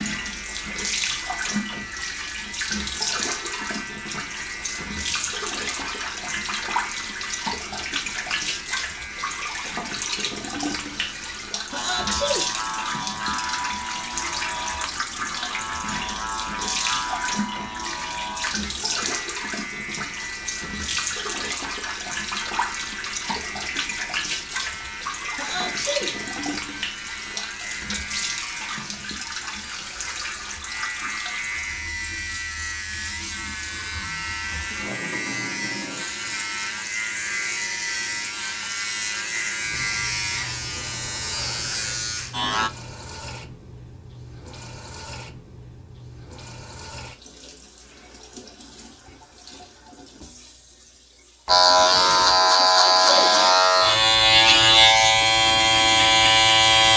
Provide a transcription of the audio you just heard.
(no speech)